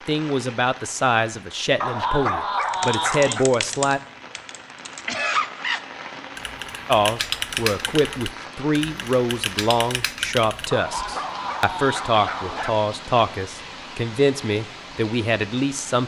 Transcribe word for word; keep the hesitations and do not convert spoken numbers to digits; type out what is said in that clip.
thing was about the size of a Shetland pony, but its head bore a slight... Ours were equipped with three rows of long, sharp tusks. My first talk with Tars Tarkas convinced me that we had at least some